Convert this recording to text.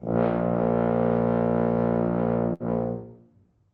(no speech)